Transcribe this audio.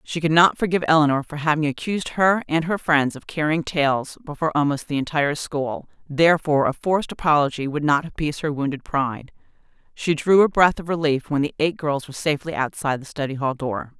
She could not forgive Eleanor for having accused her and her friends of carrying tales before almost the entire school. Therefore, a forced apology would not appease her wounded pride. She drew a breath of relief when the 8 girls were safely outside the study hall door.